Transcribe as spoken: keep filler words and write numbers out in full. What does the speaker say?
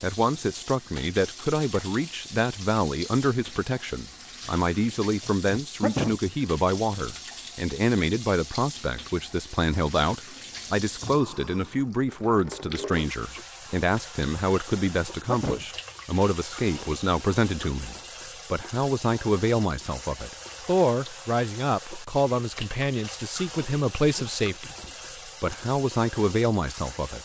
At once it struck me that could I but reach that valley under his protection, I might easily from thence reach Nukuhiva by water, and animated by the prospect which this plan held out, I disclosed it in a few brief words to the stranger, and asked him how it could be best accomplished. A mode of escape was now presented to me, but how was I to avail myself of it? Thor, rising up, called on his companions to seek with him a place of safety. But how was I to avail myself of it?